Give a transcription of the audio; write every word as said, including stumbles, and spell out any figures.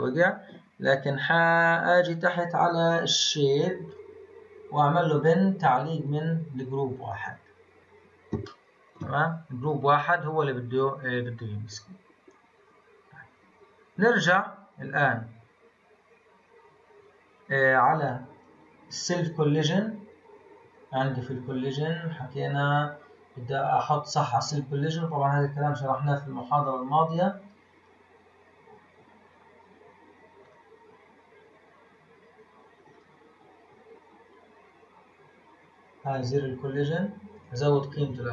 وقع، لكن حاجي تحت على الشيب واعمل له بن تعليق من الجروب واحد. تمام، جروب واحد هو اللي بده بده يمسكه. نرجع الآن آه على السيلف كوليجن. عندي في الكوليجن حكينا بدي احط صح على السيلف كوليجن، طبعا هذا الكلام شرحناه في المحاضرة الماضية. هاي زر الكوليجن ازود قيمته